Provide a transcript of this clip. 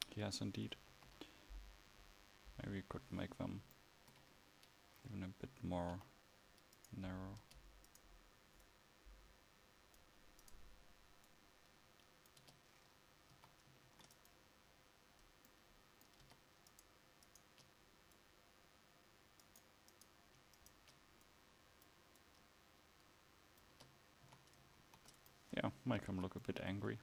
Yes, indeed. Maybe we could make them even a bit more narrow. Yeah, make them look a bit angry.